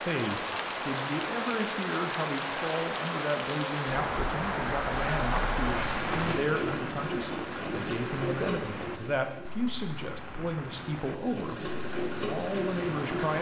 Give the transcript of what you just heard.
Hey, did you ever hear how he crawled under that blazing naphtha tank and got a man out who was in there unconscious and gave him the medicine that you suggest pulling the steeple over? All the neighbors cry